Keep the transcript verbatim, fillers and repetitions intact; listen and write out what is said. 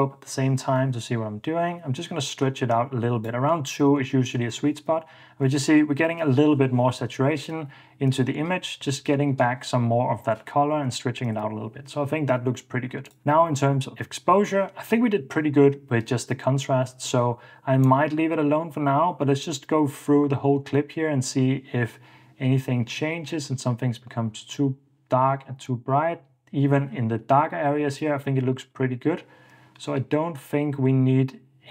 at the same time to see what I'm doing. I'm just going to stretch it out a little bit. Around two is usually a sweet spot. We just see we're getting a little bit more saturation into the image, just getting back some more of that color and stretching it out a little bit. So I think that looks pretty good. Now in terms of exposure, I think we did pretty good with just the contrast. So I might leave it alone for now, but let's just go through the whole clip here and see if anything changes and something becomes too dark and too bright. Even in the darker areas here, I think it looks pretty good. So I don't think we need